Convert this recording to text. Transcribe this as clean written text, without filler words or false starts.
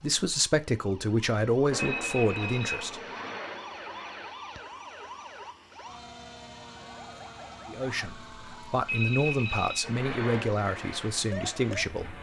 This was a spectacle to which I had always looked forward with interest. The ocean. But in the northern parts many irregularities were soon distinguishable,